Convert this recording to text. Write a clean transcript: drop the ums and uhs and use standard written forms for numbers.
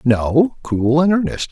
No, cool and earnest.